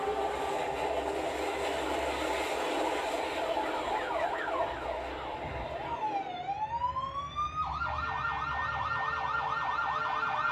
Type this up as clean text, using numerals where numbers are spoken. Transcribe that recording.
(no speech)